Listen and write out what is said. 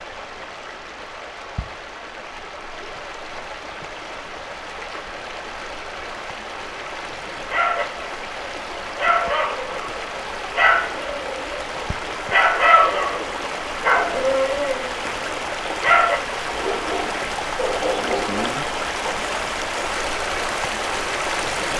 (no speech)